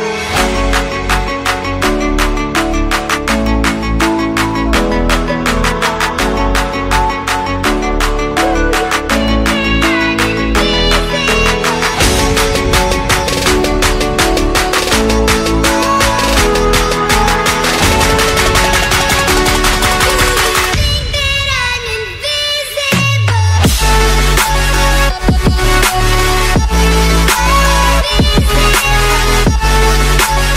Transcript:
(no speech)